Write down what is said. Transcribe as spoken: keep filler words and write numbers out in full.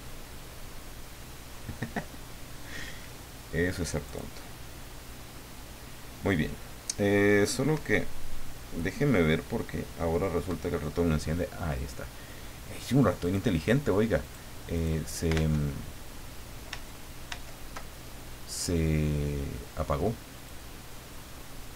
Eso es ser tonto. Muy bien. Eh, solo que déjenme ver porque ahora resulta que el ratón no enciende. Ah, ahí está. Es un ratón inteligente, oiga. Eh, se... Se apagó.